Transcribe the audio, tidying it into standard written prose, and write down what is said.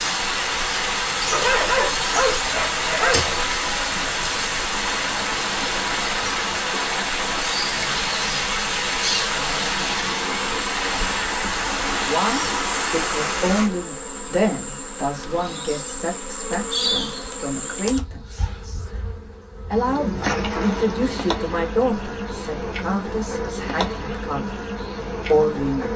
One, it was only then does one get satisfaction from acquaintances. Allow me to introduce you to my daughter, said the Countess as Hagrid called Orrin